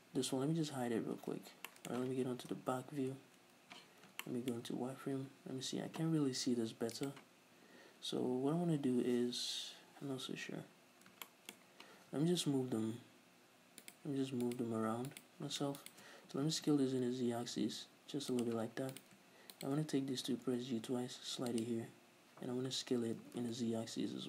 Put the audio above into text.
this one. Let me just hide it real quick. Alright, let me get onto the back view. Let me go into wireframe. Let me see. I can't really see this better. So what I want to do is, I'm not so sure. Let me just move them. Let me just move them around myself. So let me scale this in the z-axis, just a little bit like that. I want to take this to press G twice, slide it here, and I want to scale it in the z-axis as